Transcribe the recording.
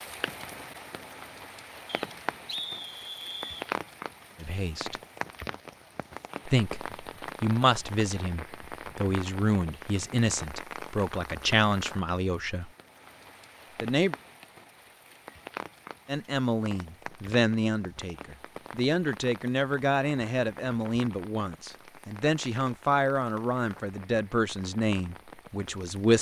Haste. Think. You must visit him. Though he is ruined, he is innocent. Broke like a challenge from Alyosha. The neighbor. And Emmeline. Then the Undertaker. The Undertaker never got in ahead of Emmeline but once. And then she hung fire on a rhyme for the dead person's name, which was Whiskey.